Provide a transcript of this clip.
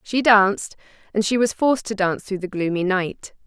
She danced, and she was forced to dance through the gloomy night.